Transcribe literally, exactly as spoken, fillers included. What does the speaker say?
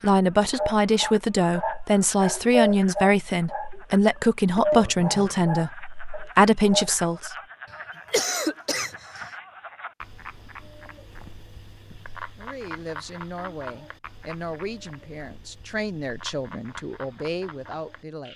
Line a buttered pie dish with the dough, then slice three onions very thin, and let cook in hot butter until tender. Add a pinch of salt. Marie lives in Norway, and Norwegian parents train their children to obey without delay.